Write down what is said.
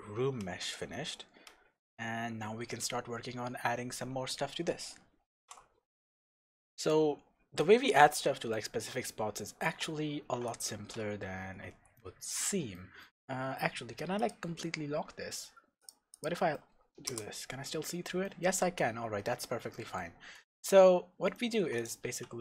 room mesh finished, and now we can start working on adding some more stuff to this. So the way we add stuff to like specific spots is actually a lot simpler than it would seem. Actually, can I like completely lock this? What if I do this? Can I still see through it? Yes, I can. All right, that's perfectly fine. So what we do is basically